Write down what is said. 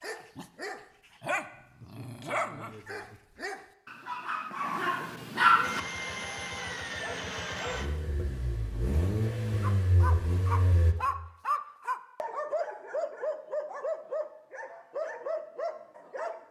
(no speech)